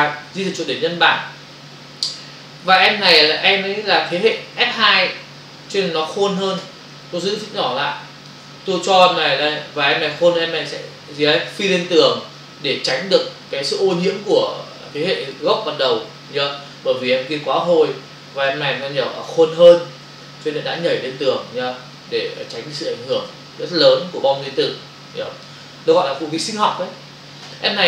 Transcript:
di chuyển chỗ điểm nhân bản. Và em này là em ấy là thế hệ F2 cho nên nó khôn hơn. Tôi giữ chữ nhỏ lại, tôi cho em này đây, và em này khôn, em này sẽ gì đấy phi lên tường để tránh được cái sự ô nhiễm của thế hệ gốc ban đầu nhớ, bởi vì em kia quá hôi và em này nó nhỏ khôn hơn cho nên đã nhảy lên tường nhá, để tránh sự ảnh hưởng rất lớn của bom nguyên tử, được gọi là vũ khí sinh học đấy. Em này